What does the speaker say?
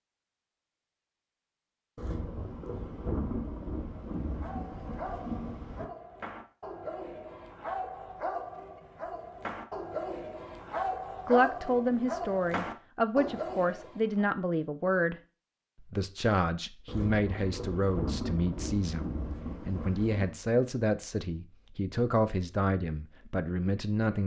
Gluck told them his story, of which, of course, they did not believe a word. Thus charged, he made haste to Rhodes to meet Caesar, and when he had sailed to that city, he took off his diadem, but remitted nothing